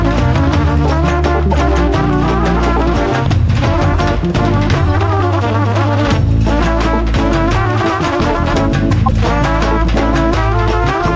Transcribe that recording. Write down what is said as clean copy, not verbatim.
(no speech)